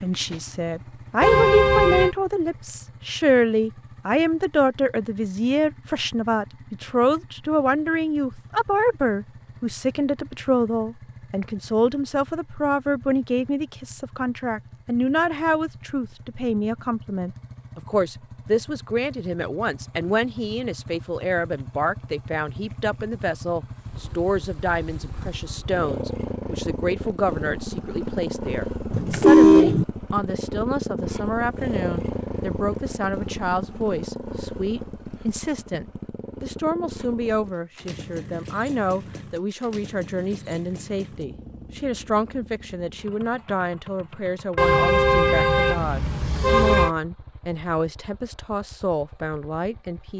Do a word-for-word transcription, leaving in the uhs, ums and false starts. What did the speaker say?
And she said, I will leave my name to other lips. Surely I am the daughter of the Vizier Feshnavat, betrothed to a wandering youth, a barber, who sickened at the betrothal, and consoled himself with a proverb when he gave me the kiss of contract, and knew not how with truth to pay me a compliment. Of course this was granted him at once, and when he and his faithful Arab embarked they found heaped up in the vessel stores of diamonds and precious stones, which the grateful governor had secretly placed there. Suddenly, on the stillness of the summer afternoon, there broke the sound of a child's voice, sweet, insistent. The storm will soon be over, she assured them. I know that we shall reach our journey's end in safety. She had a strong conviction that she would not die until her prayers had won Augustine back to God. Come on, and how his tempest-tossed soul found light and peace